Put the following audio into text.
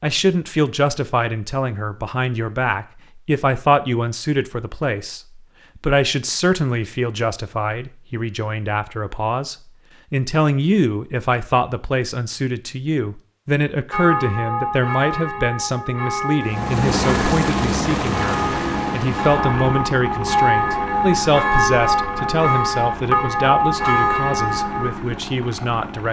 I shouldn't feel justified in telling her behind your back if I thought you unsuited for the place. But I should certainly feel justified, he rejoined after a pause, in telling you if I thought the place unsuited to you. Then it occurred to him that there might have been something misleading in his so pointedly seeking her, and he felt a momentary constraint, self-possessed, to tell himself that it was doubtless due to causes with which he was not directly